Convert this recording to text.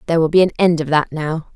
There will be an end of that now.